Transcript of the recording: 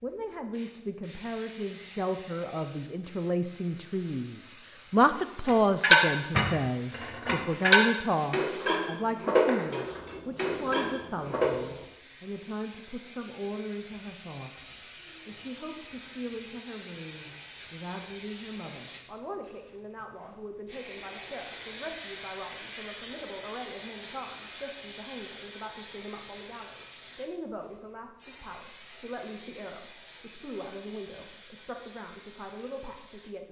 When they had reached the comparative shelter of the interlacing trees, Moffat paused again to say, "If we're going to talk, I'd like to see which one was solitude, and the time to put some order into her thoughts. If she hoped to steal into her room without meeting her mother." On one occasion, an outlaw who had been taken by the sheriff was rescued by Robin from a formidable array of men's arms just as the hangman was about to stay him up on the gallows. Bending the bow with the last of his power, he let loose the arrow, which flew out of the window and struck the ground beside a little path at the edge